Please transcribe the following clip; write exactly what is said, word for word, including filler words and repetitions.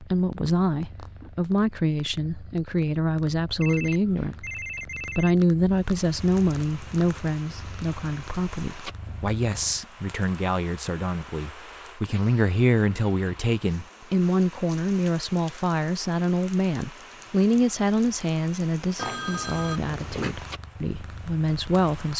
And what was I? Of my creation and creator I was absolutely ignorant. But I knew that I possessed no money, no friends, no kind of property. "Why, yes," returned Galliard sardonically. "We can linger here until we are taken." In one corner, near a small fire, sat an old man, leaning his head on his hands in a disconsolate attitude. Of immense wealth and